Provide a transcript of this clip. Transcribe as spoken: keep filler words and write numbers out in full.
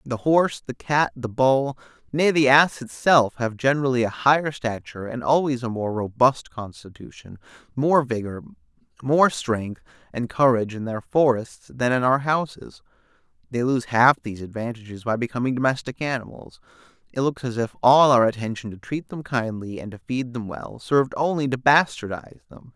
The horse, the cat, the bull, nay, the ass itself have generally a higher stature and always a more robust constitution, more vigor, more strength and courage in their forests than in our houses. They lose half these advantages by becoming domestic animals. It looks as if all our attention to treat them kindly and to feed them well served only to bastardize them.